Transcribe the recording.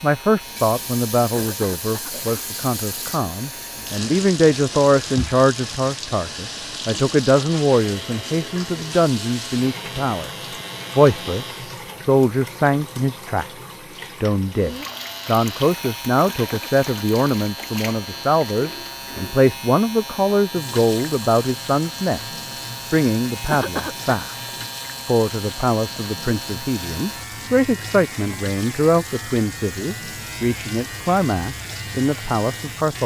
My first thought when the battle was over was for Kantos Khan, and leaving Dejothoris in charge of Tarsus, I took a dozen warriors and hastened to the dungeons beneath the palace. Voiceless, the soldier sank in his tracks, stone dead. Don Kosis now took a set of the ornaments from one of the salvers and placed one of the collars of gold about his son's neck, bringing the padlock back. For to the palace of the Prince of Helium, great excitement reigned throughout the Twin Cities, reaching its climax in the Palace of Carthage.